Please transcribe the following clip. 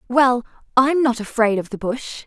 Well, I'm not afraid of the bush.